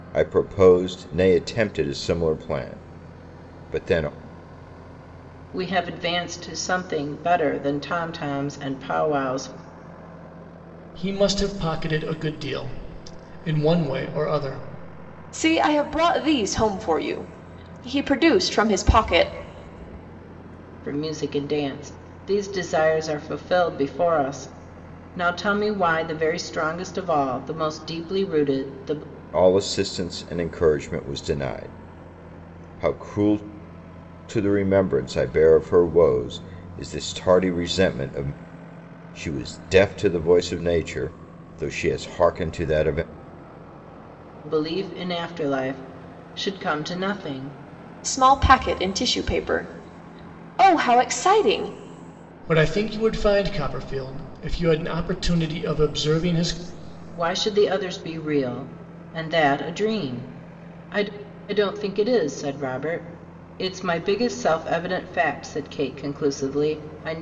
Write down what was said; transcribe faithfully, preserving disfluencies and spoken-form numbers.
I proposed, nay attempted, a similar plan. But then we have advanced to something better than tom-toms and powwows. He must have pocketed a good deal, in one way or other. See, I have brought these home for you. He produced from his pocket. For music and dance. These desires are fulfilled before us. Now tell me why the very strongest of all, the most deeply rooted, the... All assistance and encouragement was denied. How cruel to the remembrance I bear of her woes is this tardy resentment of... She was deaf to the voice of nature, though she has hearkened to that of... Belief in afterlife should come to nothing. Small packet in tissue paper. Oh, how exciting! What I think you would find, Copperfield, if you had an opportunity of observing his... Why should the others be real, and that a dream? I, d I don't think it is, said Robert. It's my biggest self-evident fact, said Kate conclusively. I